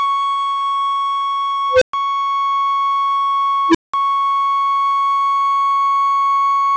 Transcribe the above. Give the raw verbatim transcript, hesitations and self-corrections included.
(no speech)